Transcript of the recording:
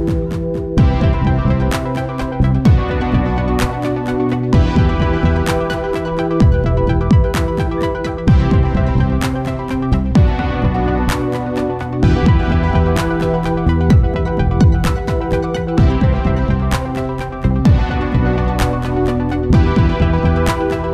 (no speech)